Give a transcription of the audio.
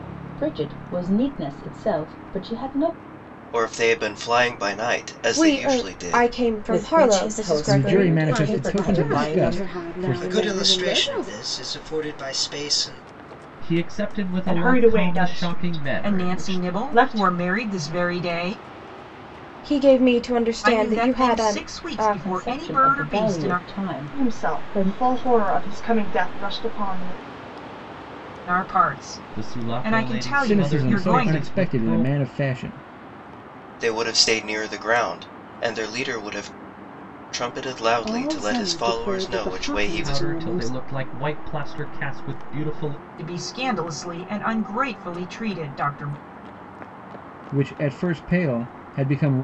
Bridget was neatness itself, but she had no... Or if they had been flying by night, as they usually did. I came from Harlow, Mrs. Gregory. The jury manifested token of disgust. A good illustration of this is afforded by space and... He accepted with a look shocking manner. And Nancy Nibble left were married this very day. He gave me to understand that you had 6 weeks before any bird or beast in our time. Himself, the full horror of his coming death rushed upon me. In our parts. And I can tell you that you're going to... unexpected in a man of fashion. They would have stayed near the ground, and their leader would have trumpeted loudly to let his followers know which way he was. Until they looked like white plaster casts with beautiful... To be scandalously and ungratefully treated, Dr. Which, at first pale, had become